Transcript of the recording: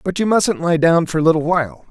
But you mustn't lie down for a little while.